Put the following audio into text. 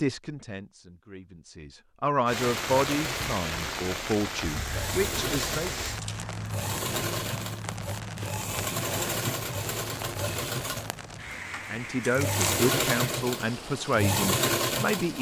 discontents and grievances are either of body, time, or fortune, which, as they antidote of good counsel and persuasion may be